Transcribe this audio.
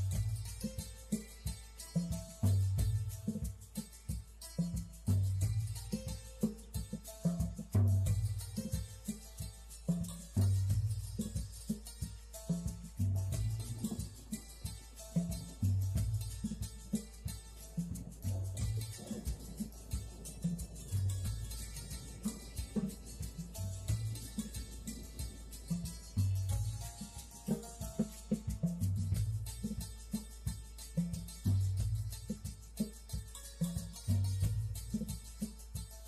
(no speech)